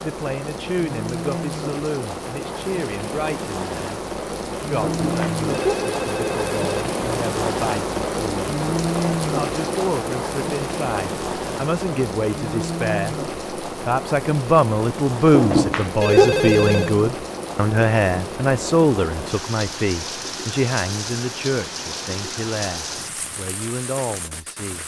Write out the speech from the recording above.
They're playing a tune in McGuffey's saloon, and it's cheery and bright in there. God, I'll just go over and slip inside. I mustn't give way to despair. Perhaps I can bum a little booze if the boys are feeling good. Round her hair, and I sold her and took my fee, and she hangs in the church of St. Hilaire, where you and all may see.